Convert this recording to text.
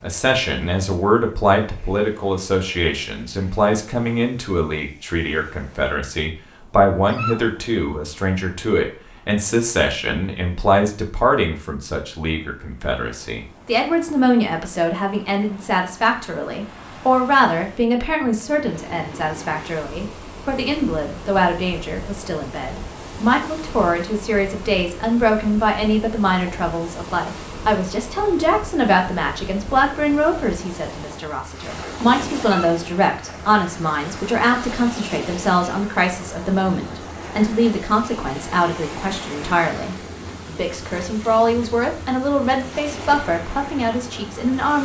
Accession, as a word applied to political associations, implies coming into a league, treaty, or confederacy by one hitherto a stranger to it, and secession implies departing from such league or confederacy. The Edwards pneumonia episode having ended satisfactorily, or rather, being apparently certain to end satisfactorily, for the invalid, though out of danger, was still in bed, Mike looked forward to a series of days unbroken by any but the minor troubles of life. "I was just telling Jackson about the match against Blackburn Rovers," he said to Mr. Rossiter. Mike's was one of those direct, honest minds which are apt to concentrate themselves on the crisis of the moment, and to leave the consequence out of the question entirely. Bix cursing for all he was worth, and a little red-faced buffer puffing out his cheeks in an